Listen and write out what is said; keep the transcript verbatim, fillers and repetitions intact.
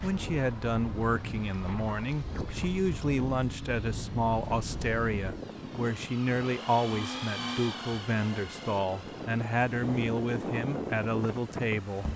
When she had done working in the morning, she usually lunched at a small osteria, where she nearly always met Dukel van der Staal, and had her meal with him at a little table.